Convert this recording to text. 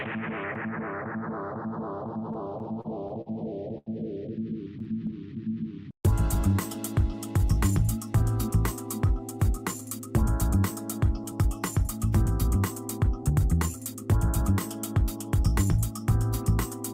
(no speech)